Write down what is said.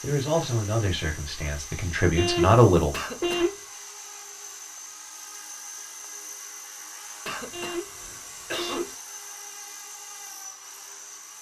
There is also another circumstance that contributes not a little.